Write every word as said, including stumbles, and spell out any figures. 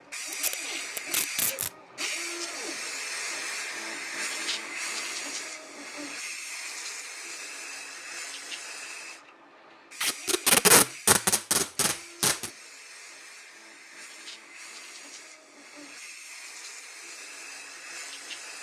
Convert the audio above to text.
(no speech)